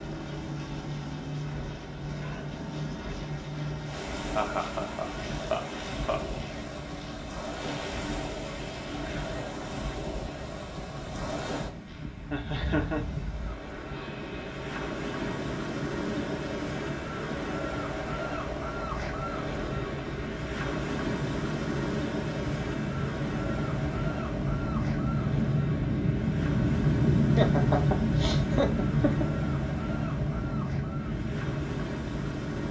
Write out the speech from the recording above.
(no speech)